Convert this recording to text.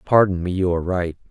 Pardon me, you are right.